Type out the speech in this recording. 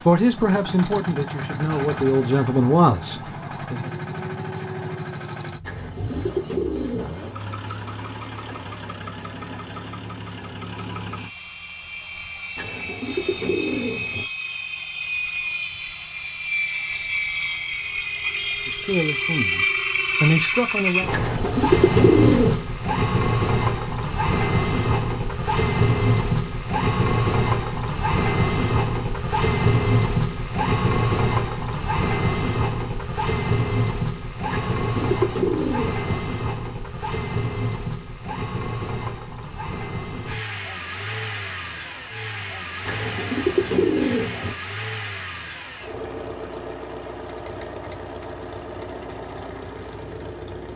For it is perhaps important that you should know what the old gentleman was. Clearly seen, and they struck on the rock.